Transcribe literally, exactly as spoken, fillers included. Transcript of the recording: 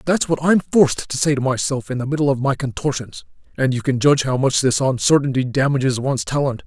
That's what I'm forced to say to myself in the middle of my contortions. And you can judge how much this uncertainty damages one's talent.